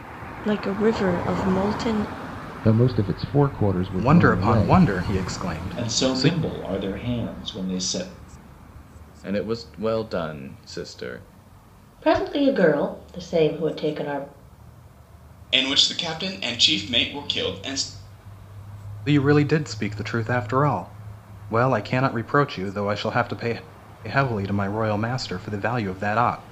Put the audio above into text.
like a river of molten... Though most of its forequarters were... Wonder upon wonder, he exclaimed. And so nimble are their hands when they set... And it was well done, sister. Presently a girl, the same who had taken our... In which the captain and chief mate were killed and... You really did speak the truth after all. Well, I cannot reproach you, though I shall have to pay heavily to my royal master for the value of that ox.